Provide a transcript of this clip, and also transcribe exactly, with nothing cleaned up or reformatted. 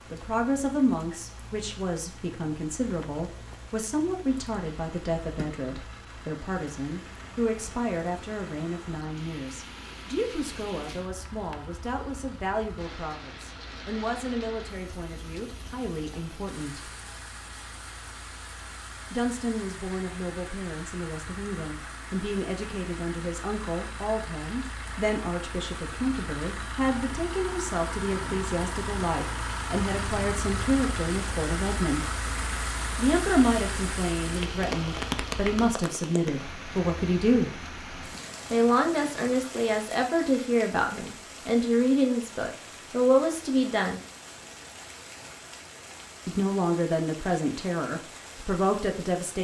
The progress of the monks, which was become considerable, was somewhat retarded by the death of Edred, their partisan, who expired after a reign of nine years. Guipuscoa, though small, was doubtless a valuable province, and was, in a military point of view, highly important. Dunstan was born of noble parents in the west of England, and being educated under his uncle, Aldhelm, then Archbishop of Canterbury, had betaken himself to the ecclesiastical life, and had acquired some character in the court of Edmund. The emperor might have complained and threatened, but he must have submitted, for what could he do? They longed as earnestly as ever to hear about him, and to read in his book, but what was to be done? No longer than the present terror, provoked at the devastation